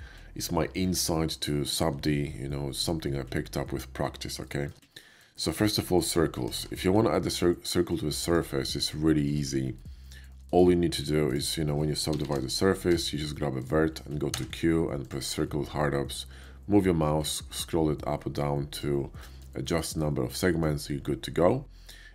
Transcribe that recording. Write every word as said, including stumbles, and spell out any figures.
It's my insight to sub D, you know, something I picked up with practice, okay? So first of all, circles. If you want to add a cir circle to a surface, it's really easy. All you need to do is, you know, when you subdivide the surface, you just grab a vert and go to Q and press circle with hard ups. Move your mouse, scroll it up or down to adjust number of segments, you're good to go.